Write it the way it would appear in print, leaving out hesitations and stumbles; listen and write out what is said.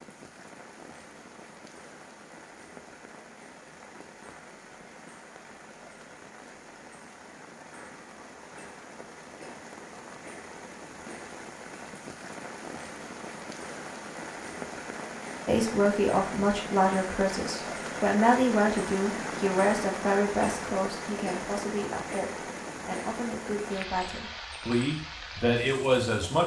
Is worthy of much larger curses. When madly well-to-do, he wears the very best clothes he can possibly afford, and often a good deal better. That it was as much